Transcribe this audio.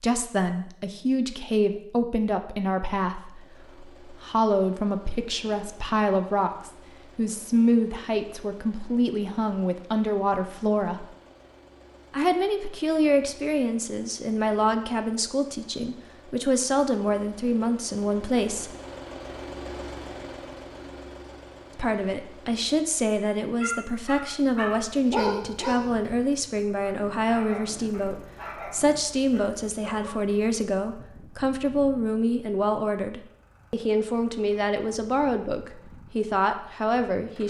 Just then, a huge cave opened up in our path, hollowed from a picturesque pile of rocks whose smooth heights were completely hung with underwater flora. I had many peculiar experiences in my log cabin school teaching, which was seldom more than 3 months in one place. Part of it, I should say that it was the perfection of a western journey to travel in early spring by an Ohio River steamboat, such steamboats as they had 40 years ago, comfortable, roomy, and well-ordered. He informed me that it was a borrowed book. He thought, however, he